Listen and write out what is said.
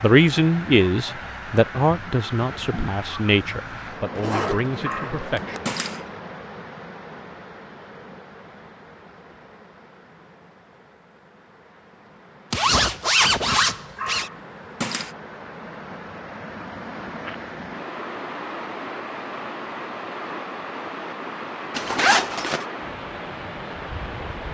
The reason is that art does not surpass nature, but only brings it to perfection.